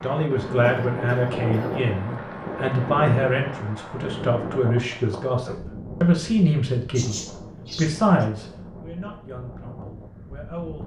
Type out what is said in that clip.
Dolly was glad when Anna came in, and by her entrance put a stop to Anushka's gossip. "Never seen him," said Kitty. "Besides, we're not young people, we're old."